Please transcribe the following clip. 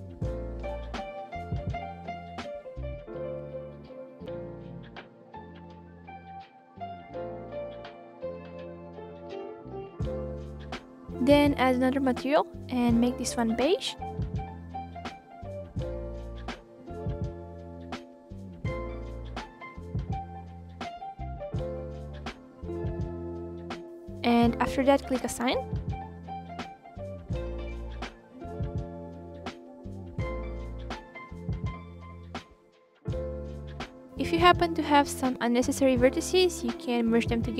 Then add another material and make this one beige. And after that, click Assign. If you happen to have some unnecessary vertices, you can merge them together.